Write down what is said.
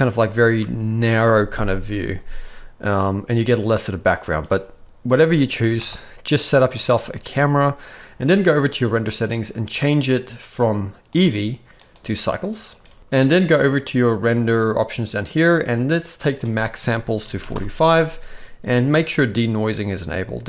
kind of like very narrow kind of view, and you get less of the background. But whatever you choose, just set up yourself a camera and then go over to your render settings and change it from Eevee to cycles. And then go over to your render options down here, and let's take the max samples to 45 and make sure denoising is enabled.